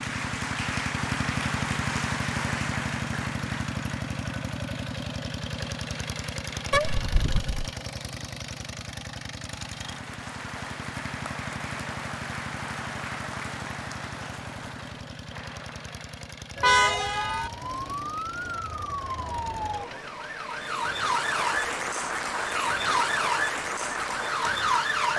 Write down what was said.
(no speech)